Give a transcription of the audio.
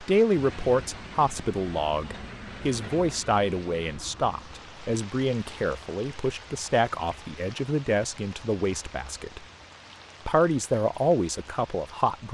Daily reports hospital log. His voice died away and stopped as Brian carefully pushed the stack off the edge of the desk into the wastebasket. Parties, there are always a couple of hot